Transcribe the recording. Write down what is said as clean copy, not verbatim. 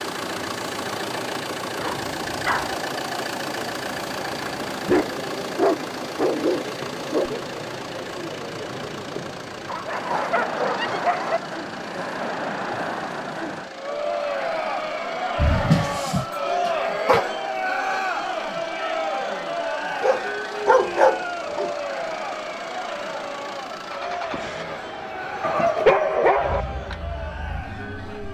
(no speech)